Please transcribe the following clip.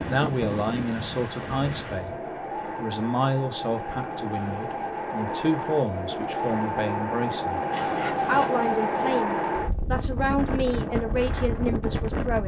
Now we are lying in a sort of ice bay. There is a mile or so of pack to windward, and 2 horns which form the bay embracing. Outlined in flame, that around me in a radiant nimbus was growing.